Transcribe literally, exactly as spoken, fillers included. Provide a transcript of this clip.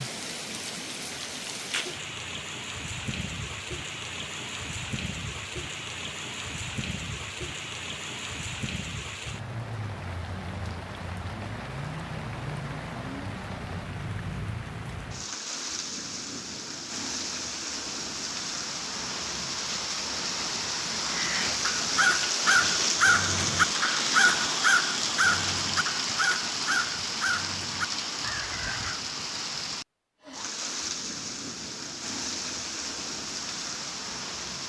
(no speech)